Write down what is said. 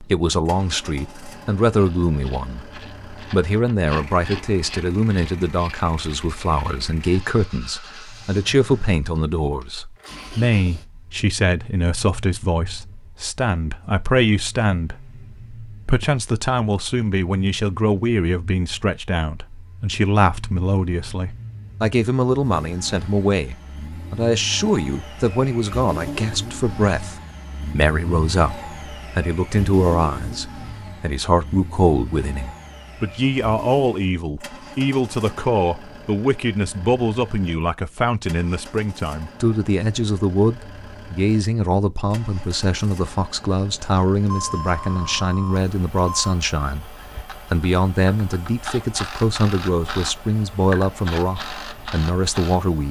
It was a long street, and rather a gloomy one, but here and there a brighter taste had illuminated the dark houses with flowers and gay curtains, and a cheerful paint on the doors. "Nay," she said in her softest voice, "stand, I pray you stand. Perchance the time will soon be when you shall grow weary of being stretched out." And she laughed melodiously. I gave him a little money and sent him away, and I assure you that when he was gone I gasped for breath. Mary rose up, and he looked into her eyes, and his heart grew cold within him. "But ye are all evil, evil to the core. The wickedness bubbles up in you like a fountain in the springtime." Stood at the edges of the wood, gazing at all the pomp and procession of the foxgloves towering amidst the bracken and shining red in the broad sunshine, and beyond them into deep thickets of close undergrowth where springs boil up from the rock and nourish the water-weed.